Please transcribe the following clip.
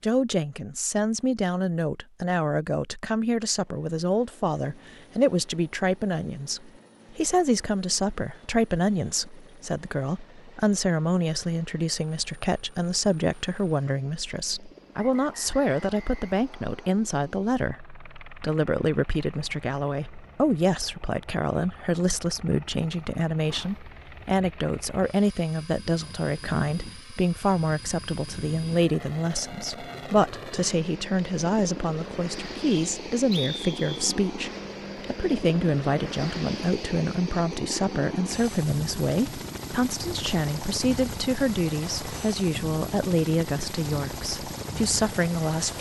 Joe Jenkins sends me down a note an hour ago to come here to supper with his old father, and it was to be tripe and onions. He says he's come to supper, tripe and onions, said the girl, unceremoniously introducing Mr. Ketch and the subject to her wondering mistress. I will not swear that I put the banknote inside the letter, deliberately repeated Mr. Galloway. Oh, yes, replied Caroline, her listless mood changing to animation. Anecdotes, or anything of that desultory kind, being far more acceptable to the young lady than lessons. But to say he turned his eyes upon the cloister keys is a mere figure of speech. A pretty thing to invite a gentleman out to an impromptu supper and serve him in this way. Constance Channing proceeded to her duties, as usual, at Lady Augusta Yorke's. To suffering the last